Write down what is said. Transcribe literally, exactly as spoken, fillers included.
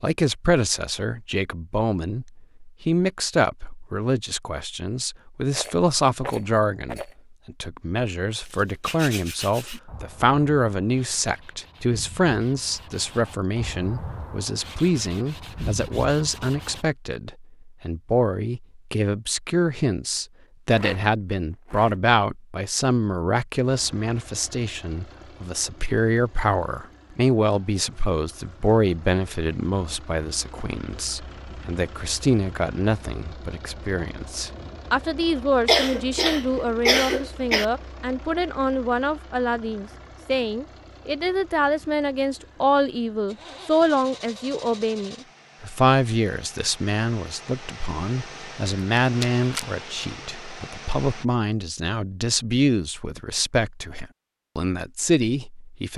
Like his predecessor, Jacob Bowman, he mixed up religious questions with his philosophical jargon and took measures for declaring himself the founder of a new sect. To his friends, this reformation was as pleasing as it was unexpected, and Borri gave obscure hints that it had been brought about by some miraculous manifestation of a superior power. It may well be supposed that Borri benefited most by this acquaintance, and that Christina got nothing but experience. After these words, the magician drew a ring off his finger and put it on one of Aladdin's, saying, "It is a talisman against all evil, so long as you obey me." For five years this man was looked upon as a madman or a cheat, but the public mind is now disabused with respect to him. In that city, he